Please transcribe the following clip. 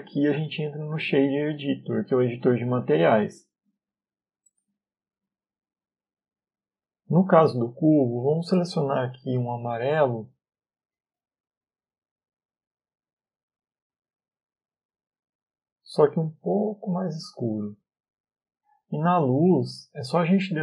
Aqui a gente entra no Shader Editor, que é o editor de materiais. No caso do cubo, vamos selecionar aqui um amarelo. Só que um pouco mais escuro. E na luz, é só a gente